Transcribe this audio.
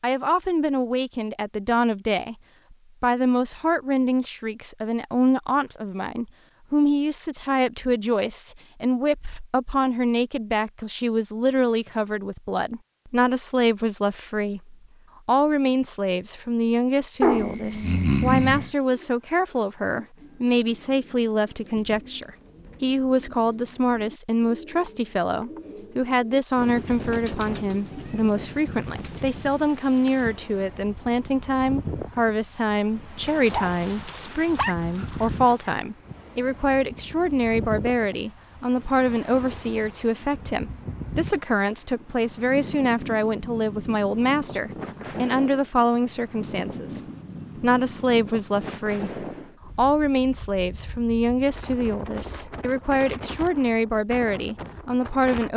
I have often been awakened at the dawn of day by the most heart-rending shrieks of an aunt of mine, whom he used to tie up to a joist and whip upon her naked back till she was literally covered with blood. Not a slave was left free. All remained slaves, from the youngest to the oldest. Why master was so careful of her may be safely left to conjecture. He who was called the smartest and most trusty fellow, who had this honor conferred upon him the most frequently. They seldom come nearer to it than planting time, harvest time, cherry time, springtime, or fall time. It required extraordinary barbarity on the part of an overseer to effect him. This occurrence took place very soon after I went to live with my old master, and under the following circumstances. Not a slave was left free. All remained slaves, from the youngest to the oldest. It required extraordinary barbarity on the part of an